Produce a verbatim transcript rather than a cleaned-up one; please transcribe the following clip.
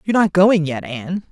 You're not going yet, Anne.